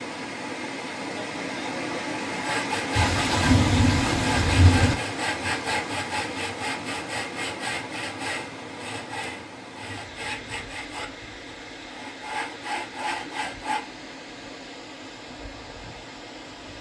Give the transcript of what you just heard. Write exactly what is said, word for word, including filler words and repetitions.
(no speech)